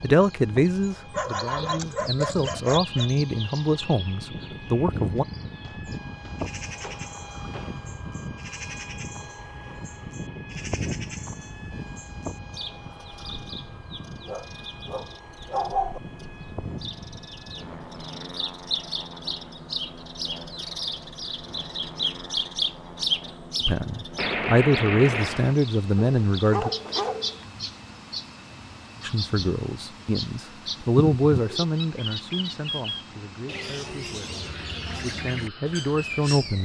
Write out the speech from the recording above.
The delicate vases, the bronzes, and the silks are often made in humblest homes, the work of one. Either to raise the standards of the men in regard to for girls. The little boys are summoned and are soon sent off to the great fireplace where, which stands with heavy doors thrown open.